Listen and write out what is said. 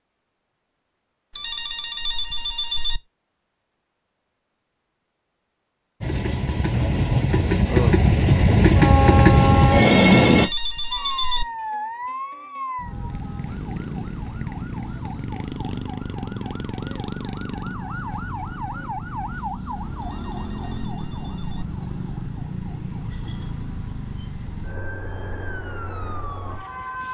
(no speech)